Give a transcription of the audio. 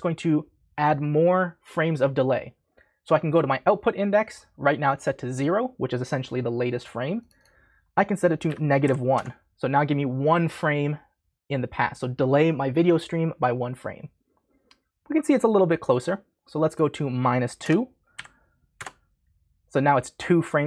going to add more frames of delay. So I can go to my output index. Right now it's set to 0, which is essentially the latest frame. I can set it to -1. So now give me 1 frame in the past. So delay my video stream by 1 frame. We can see it's a little bit closer. So let's go to -2. So now it's 2 frames